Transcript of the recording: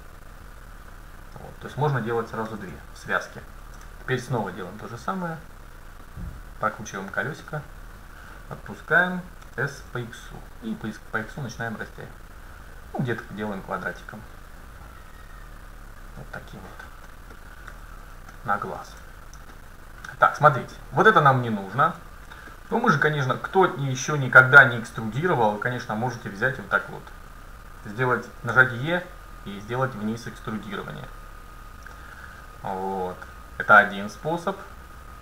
Вот. То есть можно делать сразу две связки. Теперь снова делаем то же самое. Прокручиваем колесико, отпускаем S по X. И по X начинаем растягивать. Ну, где-то делаем квадратиком. Вот таким вот. На глаз. Так, смотрите. Вот это нам не нужно. Но мы же, конечно, кто еще никогда не экструдировал, конечно, можете взять вот так вот. Нажать E и сделать вниз экструдирование. Вот. Это один способ.